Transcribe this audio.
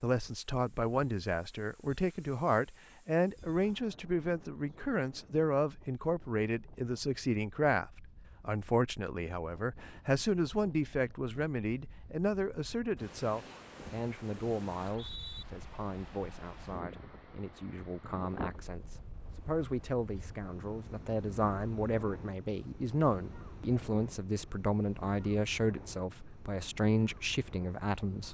The lessons taught by one disaster were taken to heart, and arrangements to prevent the recurrence thereof incorporated in the succeeding craft. Unfortunately, however, as soon as one defect was remedied, another asserted itself. "And from the door, Miles," says Pine's voice outside, in its usual calm accents. "Suppose we tell these scoundrels that their design, whatever it may be, is known." The influence of this predominant idea showed itself by a strange shifting of atoms.